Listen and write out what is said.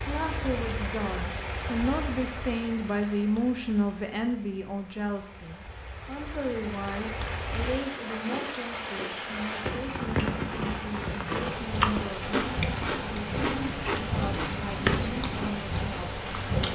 Love towards God cannot be stained by the emotion of envy or jealousy. Contrariwise, it is the more justice and